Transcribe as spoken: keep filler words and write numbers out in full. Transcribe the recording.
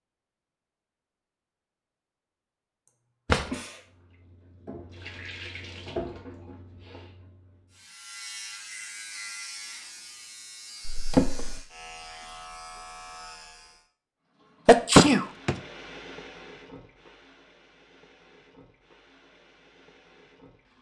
Achoo!